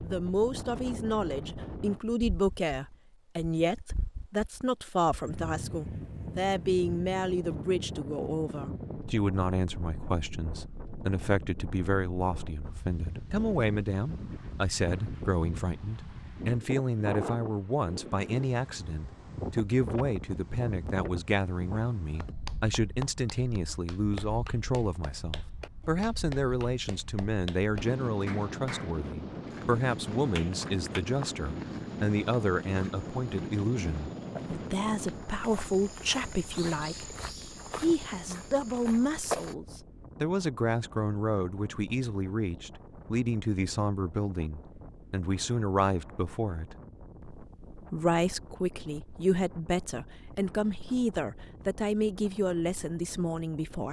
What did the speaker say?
The most of his knowledge included Beaucaire, and yet that's not far from Tarascon, there being merely the bridge to go over. She would not answer my questions, and affected to be very lofty and offended. "Come away, madame," I said, growing frightened, and feeling that if I were once, by any accident, to give way to the panic that was gathering round me, I should instantaneously lose all control of myself. Perhaps in their relations to men they are generally more trustworthy. Perhaps woman's is the juster, and the other an appointed illusion. There's a powerful chap, if you like. He has double muscles. There was a grass-grown road which we easily reached, leading to the somber building, and we soon arrived before it. Rise quickly, you had better, and come hither, that I may give you a lesson this morning before